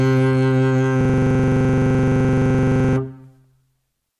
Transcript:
(no speech)